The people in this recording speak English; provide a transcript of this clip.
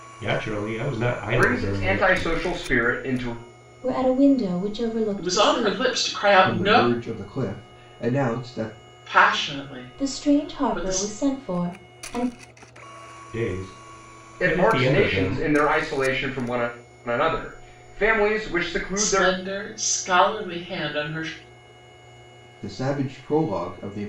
Naturally, I was not idle. Brings its antisocial spirit into... We're at a window which overlooked... It was on her lips to cry out no. The verge of the cliff announced that... Passionately. The strange harper was sent for, and... Days. It marks nations in their isolation from one another. Families which seclude their... Slender, scholarly hand on her... The savage prologue of the